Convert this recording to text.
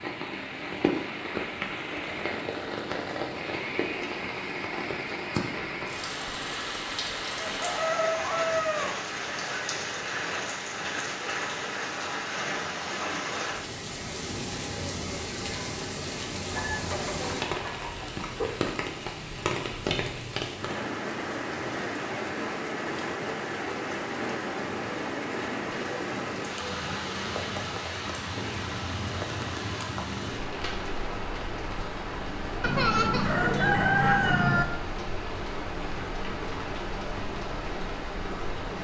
(no speech)